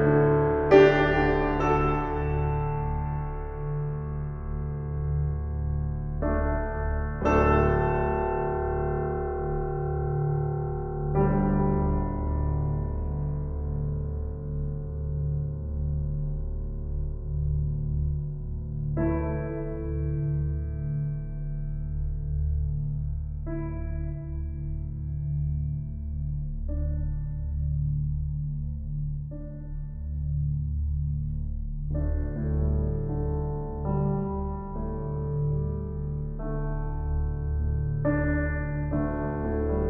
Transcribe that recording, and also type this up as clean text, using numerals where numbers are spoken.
(no speech)